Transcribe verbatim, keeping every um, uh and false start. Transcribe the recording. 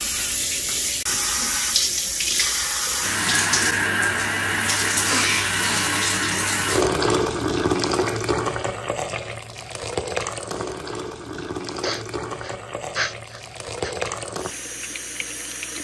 (no speech)